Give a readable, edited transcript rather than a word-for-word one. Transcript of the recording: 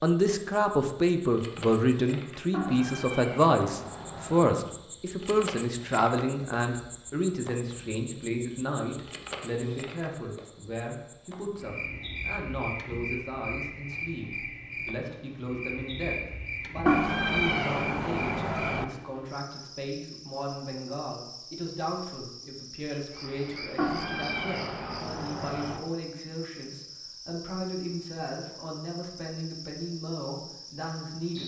On this scrap of paper were written three pieces of advice. First, if a person is traveling and reaches any strange place at night, let him be careful where he puts up and not close his eyes in sleep, lest he close them in death. Perhaps in his old age, in this contracted space of modern Bengal, it was doubtful if the peerless creator existed as yet. Only by his own exertions and prided himself on never spending a penny more than was needed